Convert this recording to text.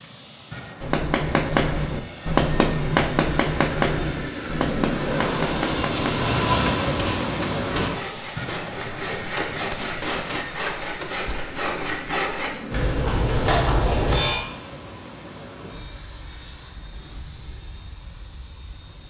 (no speech)